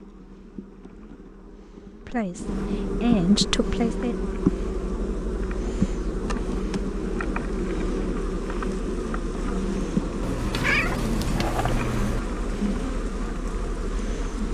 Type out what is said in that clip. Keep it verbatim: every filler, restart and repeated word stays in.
place, and to place it